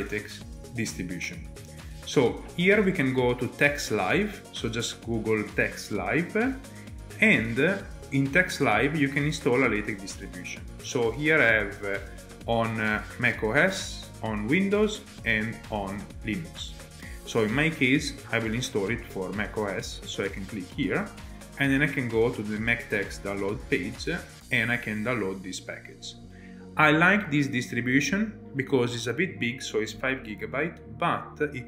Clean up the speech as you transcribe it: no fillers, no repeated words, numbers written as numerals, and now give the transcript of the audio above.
analytics distribution. So here we can go to TextLive, so just Google TextLive, and in TextLive you can install analytics distribution. So here I have on Mac OS, on Windows and on Linux. So in my case I will install it for Mac OS, so I can click here and then I can go to the MacText download page and I can download this package. I like this distribution because it's a bit big, so it's 5 GB, but it